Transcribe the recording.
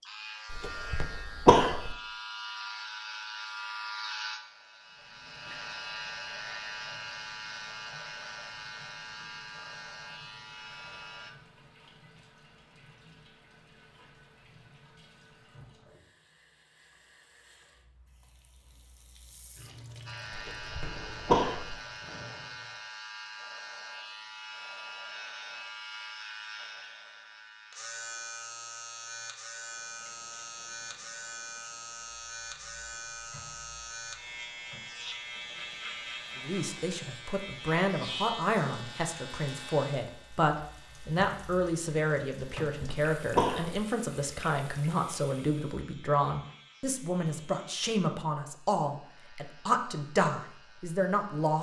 At least they should have put the brand of a hot iron on Hester Prynne's forehead. But in that early severity of the Puritan character, an inference of this kind could not so indubitably be drawn. This woman has brought shame upon us all, and ought to die. Is there not law